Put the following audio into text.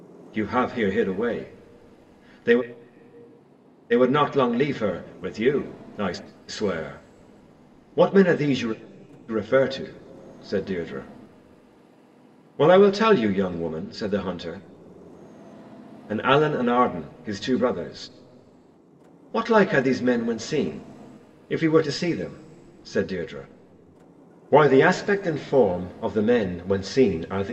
you have here hid away. They would not long leave her with you, I swear. What men are these you refer to? Said Deirdre. Well, I will tell you, young woman, said the hunter. And Alan and Arden, his 2 brothers. What like are these men when seen, if we were to see them? Said Deirdre. Why, the aspect and form of the men when seen are